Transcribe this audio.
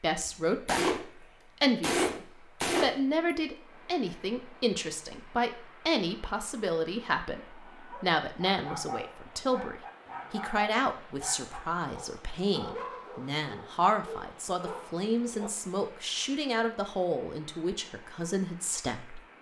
Bess wrote back, envious, that never did anything interesting by any possibility happen. Now that Nan was away from Tilbury. He cried out with surprise or pain. Nan, horrified, saw the flames and smoke shooting out of the hole into which her cousin had stepped.